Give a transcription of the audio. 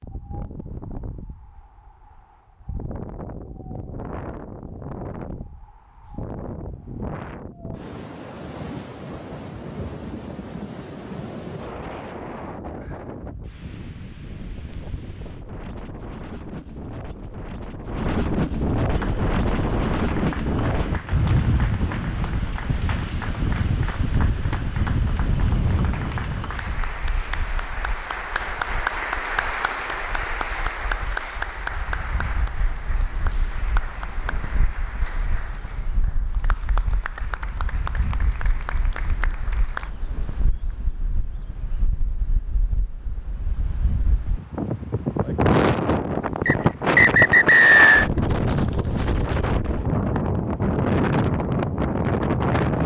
(no speech)